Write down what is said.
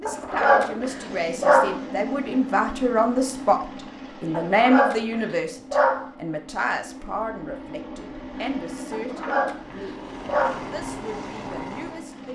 Mr. Thatcher, Mr. Grayson said they would invite her on the spot in the name of the university, and Matthias Pardon reflected and was certain this would be the newest